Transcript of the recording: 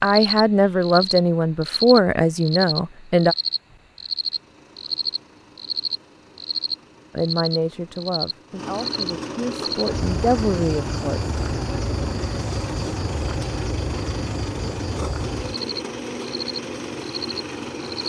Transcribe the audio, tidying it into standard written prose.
I had never loved anyone before, as you know, and in my nature to love, and also the pure sport and devilry of course.